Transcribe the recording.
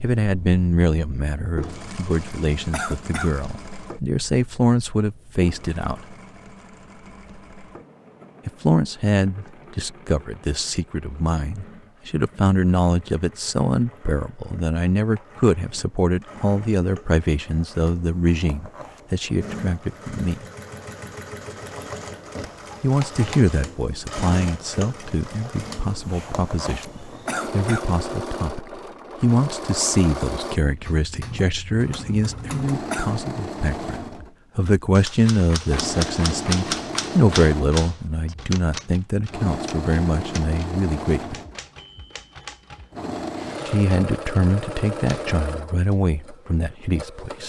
If it had been merely a matter of Edward's relations with the girl, I dare say Florence would have faced it out. If Florence had discovered this secret of mine, I should have found her knowledge of it so unbearable that I never could have supported all the other privations of the regime that she extracted from me. He wants to hear that voice applying itself to every possible proposition, every possible topic. He wants to see those characteristic gestures against every possible background. Of the question of the sex instinct, I know very little, and I do not think that accounts for very much in a really great way. She had determined to take that child right away from that hideous place.